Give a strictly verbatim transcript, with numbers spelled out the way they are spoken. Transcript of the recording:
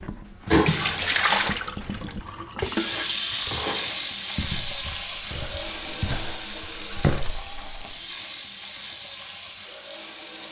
(no speech)